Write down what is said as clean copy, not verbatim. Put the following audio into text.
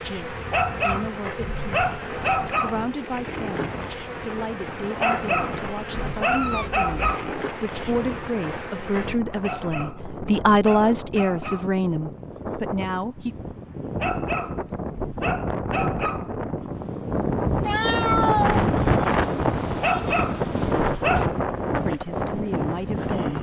Peace, where was it peace? Surrounded by friends, delighted day by day to watch the budding loveliness, the sportive grace of Gertrude Eversley, the idolized heiress of Raynham. But now he his career might have been